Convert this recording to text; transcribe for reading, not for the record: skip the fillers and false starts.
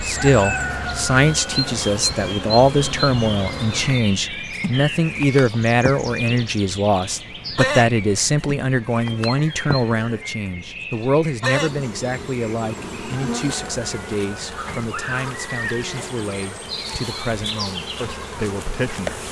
Still, science teaches us that with all this turmoil and change, nothing either of matter or energy is lost, but that it is simply undergoing one eternal round of change. The world has never been exactly alike any 2 successive days from the time its foundations were laid to the present moment. They were pitching.